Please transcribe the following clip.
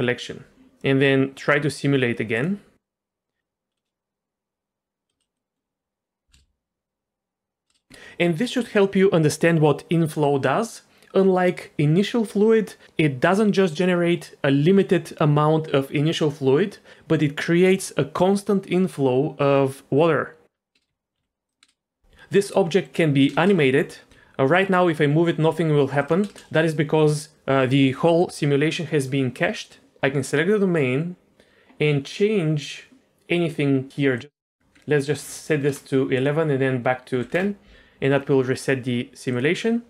collection. And then try to simulate again. And this should help you understand what inflow does. Unlike initial fluid, it doesn't just generate a limited amount of initial fluid, but it creates a constant inflow of water. This object can be animated. Right now, if I move it, nothing will happen. That is because the whole simulation has been cached. I can select the domain and change anything here. Let's just set this to 11 and then back to 10. And that will reset the simulation.